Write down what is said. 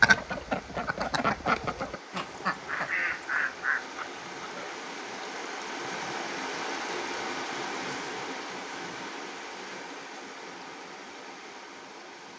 (no speech)